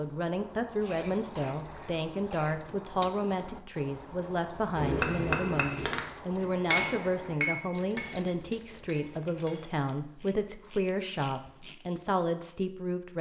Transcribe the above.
Running up through Redmundsdale, dank and dark, with tall romantic trees, was left behind in another moment, and we were now traversing the homely and antique street of the little town, with its queer shops and solid steep-roofed